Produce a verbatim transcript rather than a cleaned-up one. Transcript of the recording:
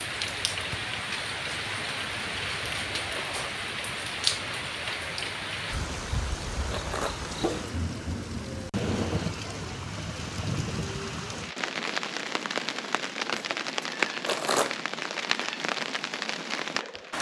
(no speech)